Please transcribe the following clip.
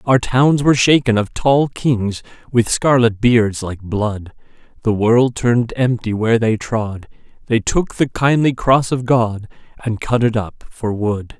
Our towns were shaken of tall kings with scarlet beards like blood. The world turned empty where they trod. They took the kindly cross of God and cut it up for wood.